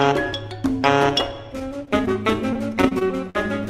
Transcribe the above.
(no speech)